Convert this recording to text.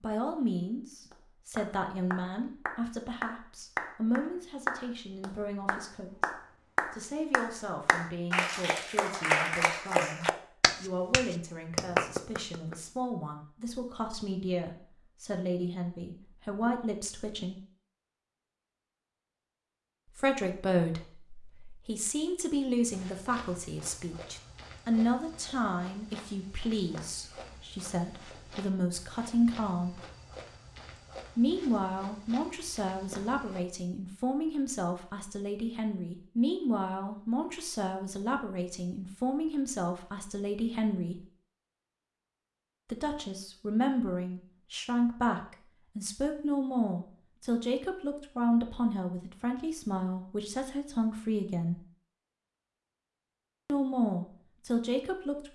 "By all means," said that young man, after perhaps a moment's hesitation in throwing off his coat. "To save yourself from being thought guilty of a big crime, you are willing to incur suspicion of a small one." "This will cost me dear," said Lady Henry, her white lips twitching. Frederick bowed. He seemed to be losing the faculty of speech. "Another time, if you please," she said, with a most cutting calm. Meanwhile, Montresor was elaborating, informing himself as to Lady Henry. The Duchess, remembering, shrank back, and spoke no more, till Jacob looked round upon her with a friendly smile which set her tongue free again.